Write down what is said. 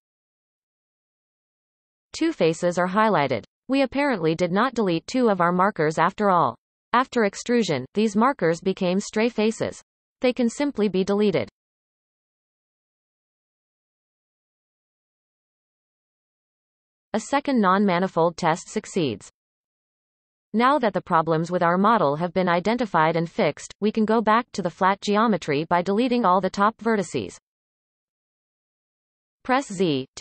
2 faces are highlighted. We apparently did not delete 2 of our markers after all. After extrusion, these markers became stray faces. They can simply be deleted. A second non-manifold test succeeds. Now that the problems with our model have been identified and fixed, we can go back to the flat geometry by deleting all the top vertices. Press Z